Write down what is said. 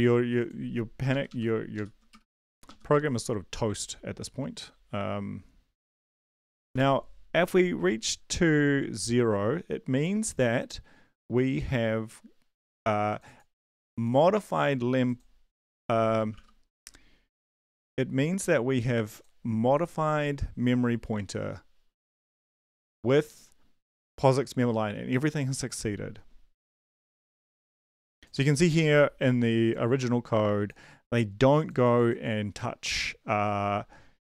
Your program is sort of toast at this point. Now, if we reach to 0, it means that we have modified lem. It means that we have modified memory pointer with POSIX memory line, and everything has succeeded. So you can see here in the original code, they don't go and touch